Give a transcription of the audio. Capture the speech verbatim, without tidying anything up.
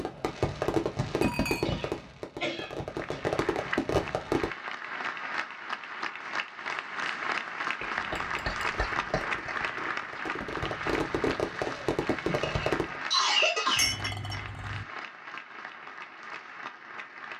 (no speech)